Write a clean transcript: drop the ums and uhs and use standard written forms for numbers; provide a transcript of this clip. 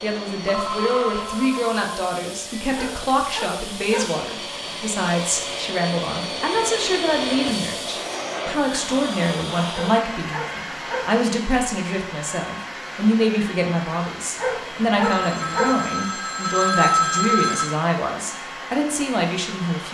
The other was a deaf widower with 3 grown-up daughters who kept a clock shop in Bayswater. Besides, she rambled on, I'm not so sure that I believe in marriage. How extraordinary would one like be happy. I was depressed and adrift myself, and you made me forget my bodies. And then I found out you were going back to dreariness as I was. I didn't see why you shouldn't have a few